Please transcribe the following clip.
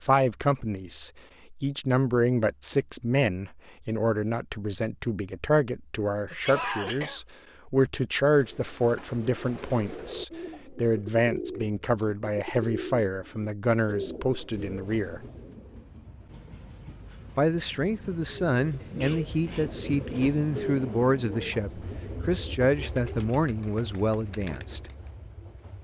5 companies, each numbering but 6 men, in order not to present too big a target to our sharpshooters, were to charge the fort from different points, their advance being covered by a heavy fire from the gunners posted in the rear. By the strength of the sun and the heat that seeped even through the boards of the ship, Chris judged that the morning was well advanced.